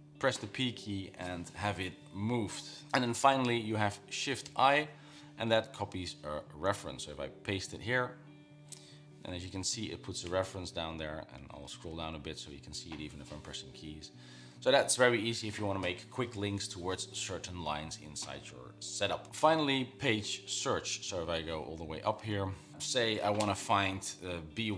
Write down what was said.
press the P key and have it moved. And then finally you have Shift-I, and that copies a reference. So if I paste it here, and as you can see, it puts a reference down there, and I'll scroll down a bit so you can see it even if I'm pressing keys. So that's very easy if you want to make quick links towards certain lines inside your setup. Finally, page search. So if I go all the way up here, say I want to find B1